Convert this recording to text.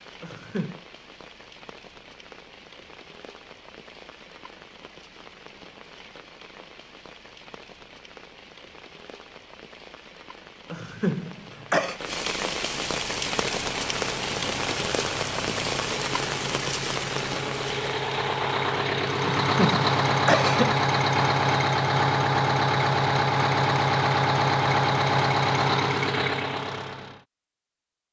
(no speech)